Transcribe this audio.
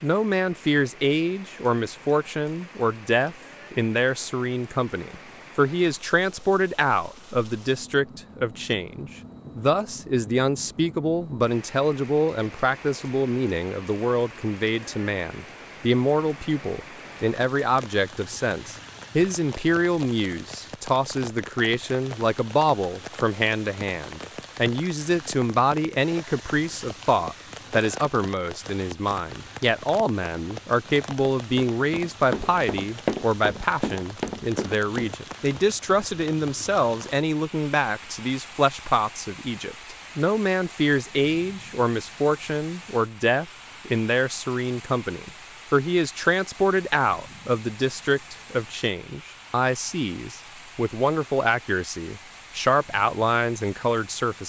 No man fears age, or misfortune, or death in their serene company, for he is transported out of the district of change. Thus is the unspeakable but intelligible and practicable meaning of the world conveyed to man, the immortal pupil, in every object of sense. His imperial muse tosses the creation like a bauble from hand to hand, and uses it to embody any caprice of thought that is uppermost in his mind. Yet all men are capable of being raised by piety or by passion into their region. They distrusted in themselves any looking back to these flesh pots of Egypt. No man fears age, or misfortune, or death in their serene company, for he is transported out of the district of change. Eye sees, with wonderful accuracy, sharp outlines and colored surfaces.